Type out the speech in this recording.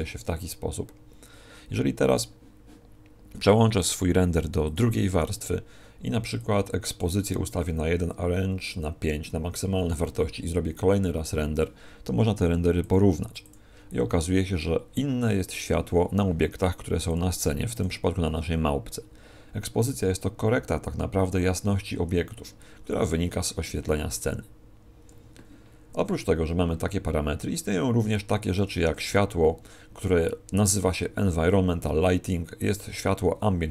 się w taki sposób. Jeżeli teraz przełączę swój render do drugiej warstwy i na przykład ekspozycję ustawię na 1, a range na 5, na maksymalne wartości i zrobię kolejny raz render, to można te rendery porównać. I okazuje się, że inne jest światło na obiektach, które są na scenie, w tym przypadku na naszej małpce. Ekspozycja jest to korekta tak naprawdę jasności obiektów, która wynika z oświetlenia sceny. Oprócz tego, że mamy takie parametry, istnieją również takie rzeczy jak światło, które nazywa się Environmental Lighting, jest światło ambient